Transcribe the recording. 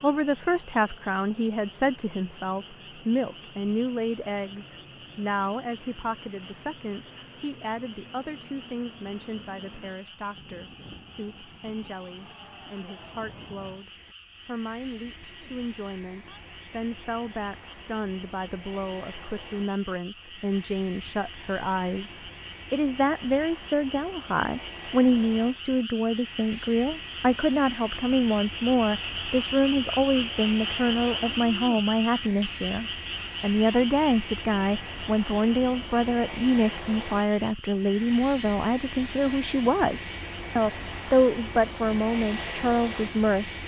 Over the first half-crown he had said to himself, "Milk and new-laid eggs." Now, as he pocketed the second, he added the other 2 things mentioned by the parish doctor, soup and jelly, and his heart glowed. Hermione leaped to enjoyment, then fell back stunned by the blow of quick remembrance, and Jane shut her eyes. "It is that very Sir Galahad, when he kneels to adore the St. Grail. I could not help coming once more. This room has always been the kernel of my home, my happiness here." "And the other day," said Guy, "when Thorndale's brother Eunuch inquired after Lady Morville, I had to consider who she was." Though it was but for a moment, Charles's mirth